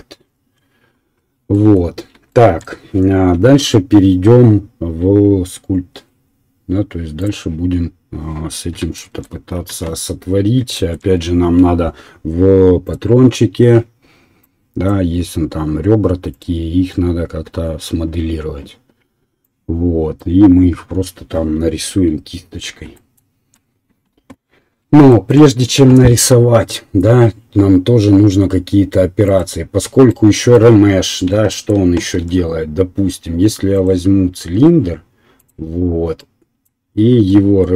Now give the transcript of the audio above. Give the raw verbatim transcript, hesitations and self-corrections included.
Вот. Так, а дальше перейдем в скульпт. Да, то есть дальше будем а, с этим что-то пытаться сотворить. Опять же, нам надо в патрончике, да, есть он там ребра такие, их надо как-то смоделировать. Вот, и мы их просто там нарисуем кисточкой. Но прежде чем нарисовать, да, нам тоже нужно какие-то операции, поскольку еще ремеш, да, что он еще делает? Допустим, если я возьму цилиндр, вот, и его